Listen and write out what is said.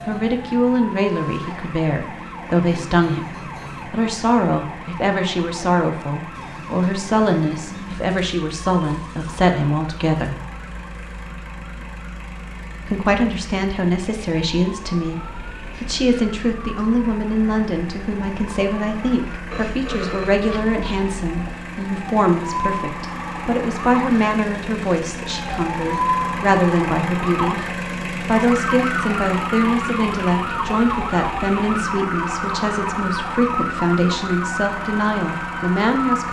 For ridicule and raillery he could bear, though they stung him. But her sorrow, if ever she were sorrowful, or her sullenness, if ever she were sullen, upset him altogether. I can quite understand how necessary she is to me. Yet she is in truth the only woman in London to whom I can say what I think. Her features were regular and handsome, and her form was perfect, but it was by her manner and her voice that she conquered, rather than by her beauty. By those gifts and by the clearness of intellect, joined with that feminine sweetness which has its most frequent foundation in self-denial, the man who has